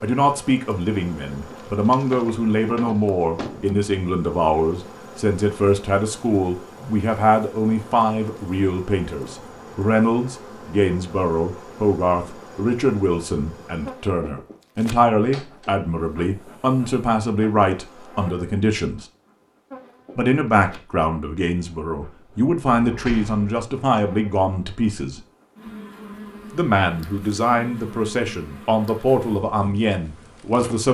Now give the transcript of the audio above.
I do not speak of living men, but among those who labor no more in this England of ours, since it first had a school, we have had only 5 real painters: Reynolds, Gainsborough, Hogarth, Richard Wilson, and Turner. Entirely, admirably, unsurpassably right under the conditions. But in a background of Gainsborough, you would find the trees unjustifiably gone to pieces. The man who designed the procession on the portal of Amiens was the